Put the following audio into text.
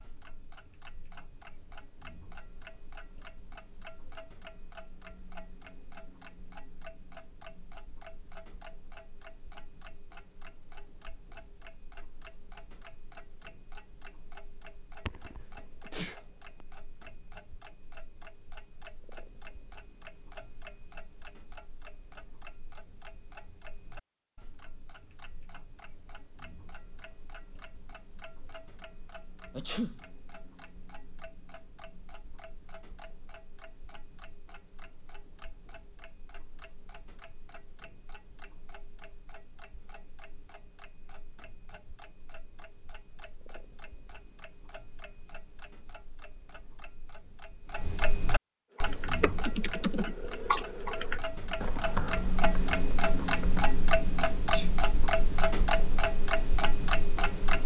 Achoo.